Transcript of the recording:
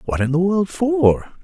What in the world for?